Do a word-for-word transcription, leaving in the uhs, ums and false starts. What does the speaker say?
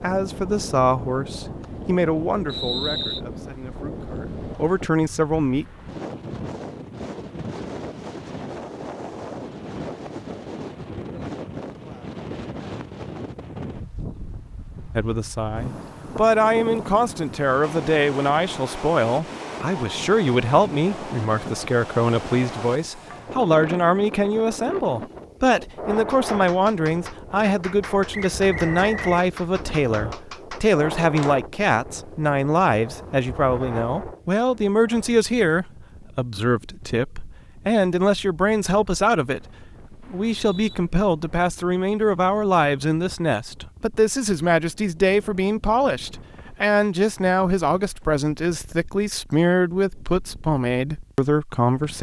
As for the sawhorse, he made a wonderful record upsetting a fruit cart, overturning several meat head with a sigh. But I am in constant terror of the day when I shall spoil. I was sure you would help me, remarked the Scarecrow in a pleased voice. How large an army can you assemble? But in the course of my wanderings, I had the good fortune to save the ninth life of a tailor. Tailors having, like cats, nine lives, as you probably know. Well, the emergency is here, observed Tip, and unless your brains help us out of it, we shall be compelled to pass the remainder of our lives in this nest. But this is His Majesty's day for being polished, and just now his august present is thickly smeared with Putz pomade. Further conversation.